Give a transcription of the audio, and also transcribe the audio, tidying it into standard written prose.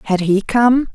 Had he come?